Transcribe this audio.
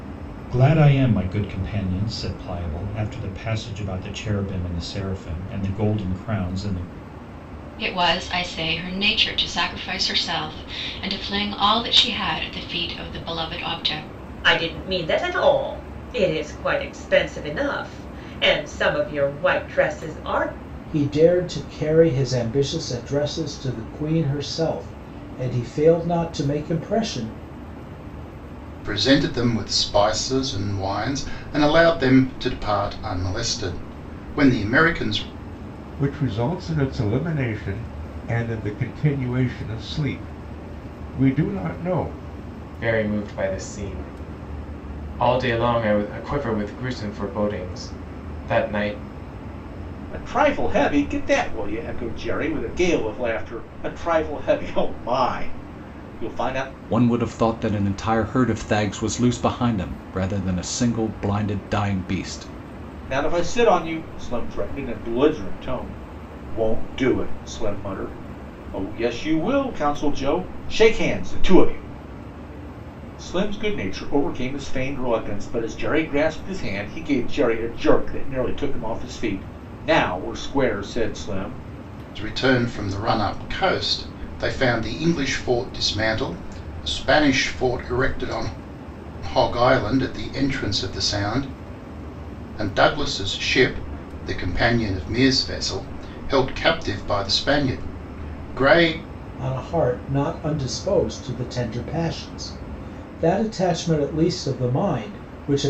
Glad I am, my good companions, said Pliable, after the passage about the cherubim and the seraphim, and the golden crowns and the... It was, I say, her nature to sacrifice herself, and to fling all that she had at the feet of the beloved object. I didn't mean that at all. It is quite expensive enough, and some of your white dresses are... He dared to carry his ambitious addresses to the Queen herself, and he failed not to make impression. Presented them with spices and wines, and allowed them to depart unmolested. When the Americans... which results in its elimination and in the continuation of sleep. We do not know. Very moved by this scene. All day long I quiver with gruesome forebodings. That night... A trifle heavy? Get that, will you? Echoed Jerry with a gale of laughter. A trifle heavy? Oh my! You'll find out... One would have thought that an entire herd of thags was loose behind them, rather than a single blinded dying beast. Now if I sit on you, Slim threatened in a belligerent tone. Won't do it, Slim muttered. Oh, yes you will, counseled Joe. Shake hands, the two of you. Slim's good nature overcame his feigned reluctance, but as Jerry grasped his hand, he gave Jerry a jerk that nearly took him off his feet. Now we're square, said Slim. To return from the run-up coast, they found the English fort dismantled, a Spanish fort erected on Hog Island at the entrance of the Sound, and Douglas's ship, the companion of Meare's vessel, held captive by the Spaniard. Grey, on a heart not undisposed to the tender passions, that attachment at least of the mind which